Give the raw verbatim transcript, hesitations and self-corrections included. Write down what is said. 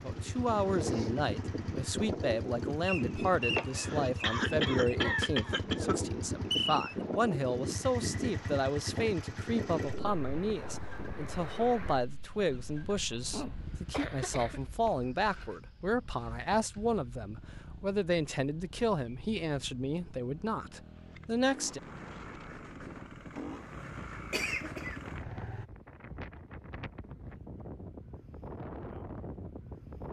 About two hours in the night, a sweet babe like a lamb departed this life on February eighteenth, sixteen seventy-five. One hill was so steep that I was fain to creep up upon my knees, and to hold by the twigs and bushes to keep myself from falling backward. Whereupon I asked one of them whether they intended to kill him. He answered me they would not. The next day,